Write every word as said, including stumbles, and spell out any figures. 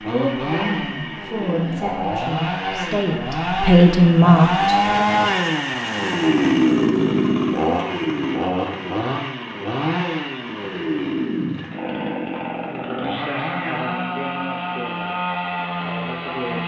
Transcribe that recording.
Forward secretary, state, paid and marked.